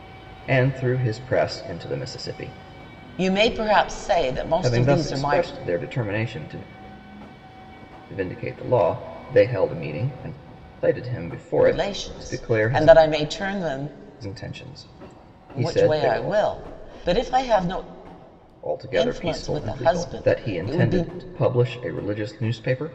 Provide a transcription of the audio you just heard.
and through his press into the Mississippi. You may perhaps say that most of these are expressed their determination to vindicate the law, they held a meeting and plated him before it to declare his, and that I may turn them his intentions. He which way I will. But if I have no altogether peaceful with the husband, that he intended to publish a religious newspaper